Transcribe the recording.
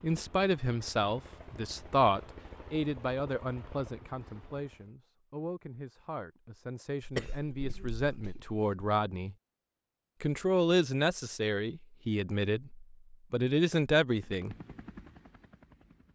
In spite of himself, this thought, aided by other unpleasant contemplations, awoke in his heart a sensation of envious resentment toward Rodney. "Control is necessary," he admitted, "but it isn't everything."